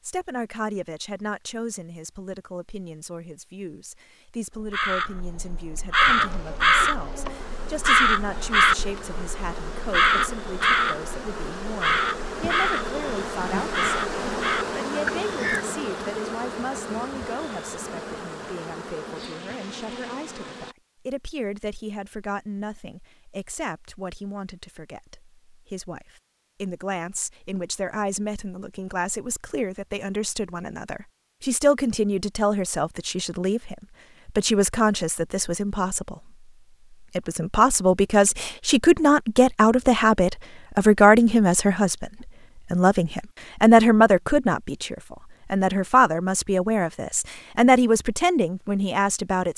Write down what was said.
Stepan Arkadyevitch had not chosen his political opinions or his views. These political opinions and views had come to him of themselves, just as he did not choose the shapes of his hat and coat, but simply took those that were being worn. He had never clearly thought out this idea, but he had vaguely conceived that his wife must long ago have suspected him of being unfaithful to her and shut her eyes to the fact. It appeared that he had forgotten nothing, except what he wanted to forget: his wife. In the glance in which their eyes met in the looking-glass, it was clear that they understood one another. She still continued to tell herself that she should leave him, but she was conscious that this was impossible. It was impossible because she could not get out of the habit of regarding him as her husband and loving him, and that her mother could not be cheerful, and that her father must be aware of this, and that he was pretending, when he asked about it